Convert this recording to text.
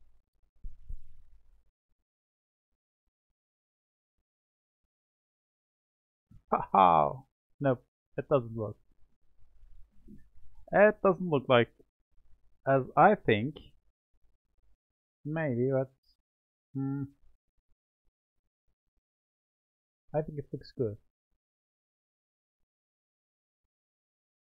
Haha! Nope, it doesn't work. It doesn't look like as I think. Maybe, but I think it looks good.